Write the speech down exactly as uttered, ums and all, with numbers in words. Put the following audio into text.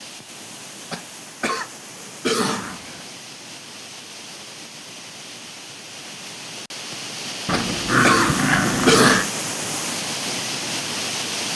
(no speech)